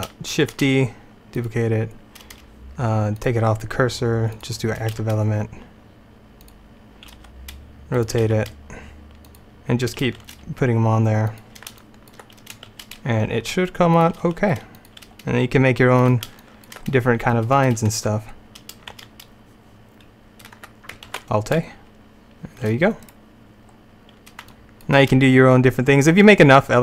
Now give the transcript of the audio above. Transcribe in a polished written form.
Shift D, duplicate it, take it off the cursor, just do an active element, rotate it, and just keep putting them on there. And it should come out okay. And then you can make your own different kind of vines and stuff. Alt-A. There you go. Now you can do your own different things. If you make enough